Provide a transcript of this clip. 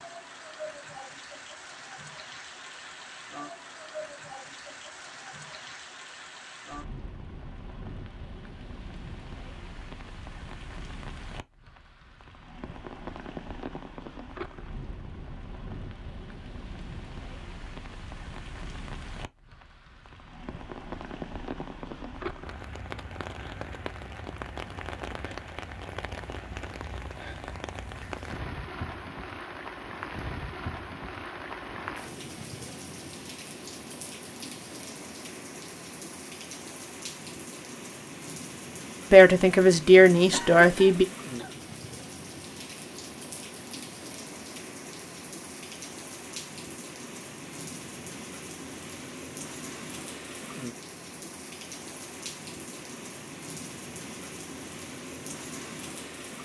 Bear to think of his dear niece Dorothy